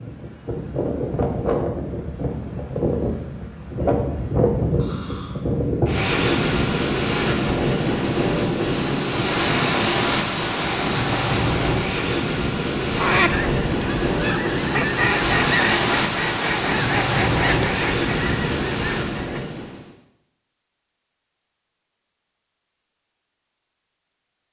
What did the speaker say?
(no speech)